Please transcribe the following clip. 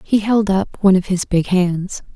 He held up one of his big hands.